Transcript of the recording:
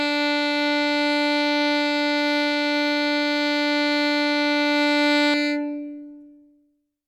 (no speech)